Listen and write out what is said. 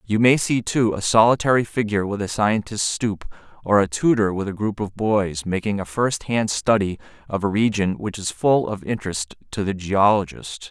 You may see, too, a solitary figure with a scientist's stoop, or a tutor with a group of boys making a first-hand study of a region which is full of interest to the geologist.